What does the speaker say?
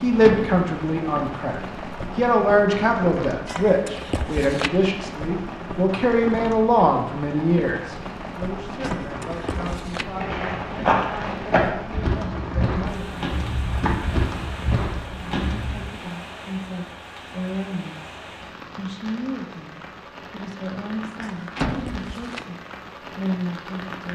He lived comfortably on credit. He had a large capital debt, which, laid expeditiously, will carry a man along for many years.